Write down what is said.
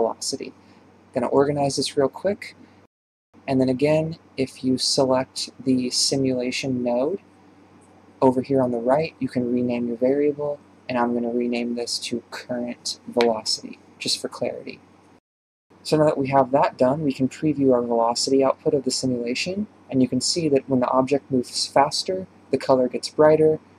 velocity. I'm going to organize this real quick. And then again, if you select the simulation node over here on the right, you can rename your variable, and I'm going to rename this to current velocity, just for clarity. So now that we have that done, we can preview our velocity output of the simulation, and you can see that when the object moves faster, the color gets brighter,